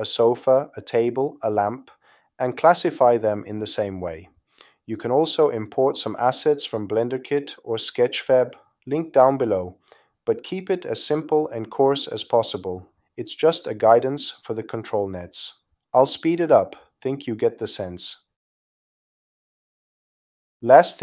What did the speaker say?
a sofa, a table, a lamp, and classify them in the same way. You can also import some assets from BlenderKit or Sketchfab, linked down below, but keep it as simple and coarse as possible. It's just a guidance for the control nets. I'll speed it up, think you get the sense. Last